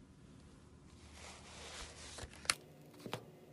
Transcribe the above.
(no speech)